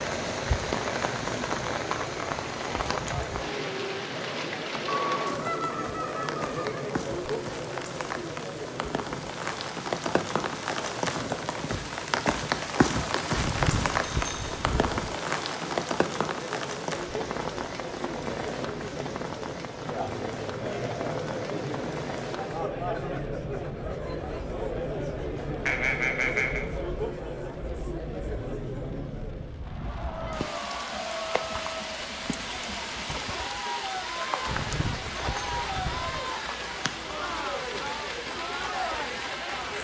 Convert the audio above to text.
(no speech)